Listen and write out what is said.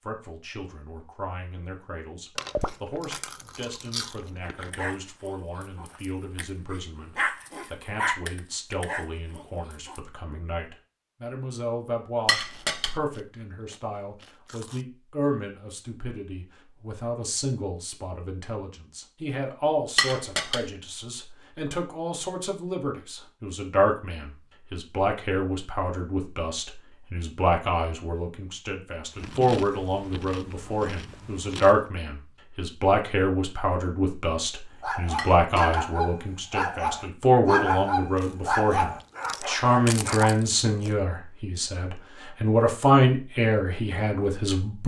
fretful children were crying in their cradles. The horse destined for the knacker dozed forlorn in the field of his imprisonment. The cats waited stealthily in corners for the coming night. Mademoiselle Vaubois, perfect in her style, was the ermine of stupidity, without a single spot of intelligence. He had all sorts of prejudices, and took all sorts of liberties. He was a dark man. His black hair was powdered with dust, and his black eyes were looking steadfastly forward along the road before him. He was a dark man. His black hair was powdered with dust, and his black eyes were looking steadfastly forward along the road before him. "Charming grand seigneur," he said, and what a fine air he had with his